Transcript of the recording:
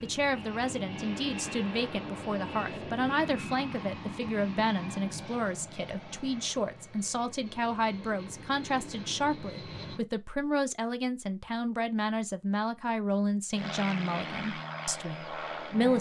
The chair of the resident indeed stood vacant before the hearth, but on either flank of it the figure of Bannon's in explorer's kit of tweed shorts and salted cowhide brogues contrasted sharply with the primrose elegance and town-bred manners of Malachi Roland St. John Mulligan.